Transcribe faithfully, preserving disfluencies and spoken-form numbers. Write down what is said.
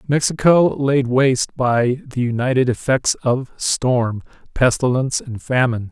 Mexico laid waste by the united effects of storm, pestilence, and famine.